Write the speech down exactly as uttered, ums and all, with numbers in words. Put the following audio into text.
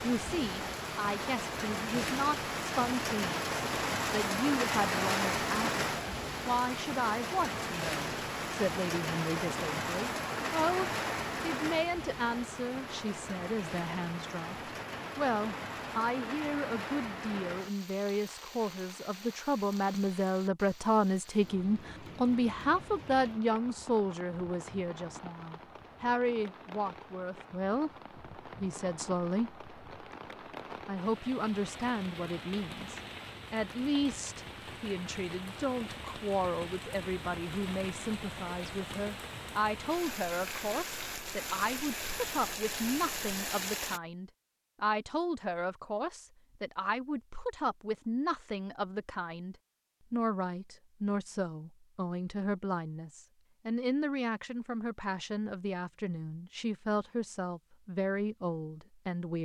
You see, I guessed it was not spontaneous, that you had run it after. Why should I want to know? Said Lady Henry disdainfully. Oh, it mayn't answer, she said as their hands dropped. Well, I hear a good deal in various quarters of the trouble Mademoiselle Le Breton is taking on behalf of that young soldier who was here just now. Harry Warkworth. Well, he said slowly, I hope you understand what it means. At least, he entreated, don't quarrel with everybody who may sympathize with her. I told her, of course, that I would put up with nothing of the kind. I told her, of course, that I would put up with nothing of the kind. Nor right, nor so, owing to her blindness. And in the reaction from her passion of the afternoon, she felt herself very old and weary.